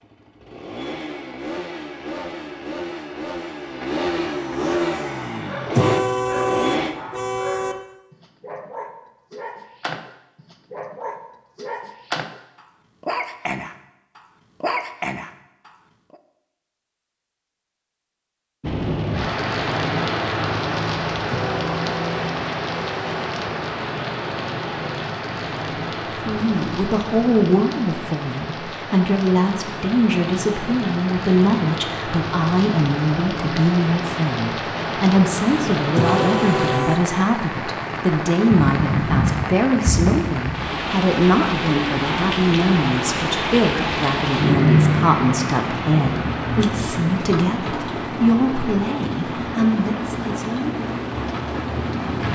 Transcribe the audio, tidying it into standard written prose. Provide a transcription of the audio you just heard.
With the whole world before you, and your last danger disappearing with the knowledge that I am ready to be your friend, and am sensible about everything that has happened. The day might have passed very slowly had it not been for the happy memories which filled Raggedy Andy's cotton-stuffed head. Let's sing together your play, and this is you.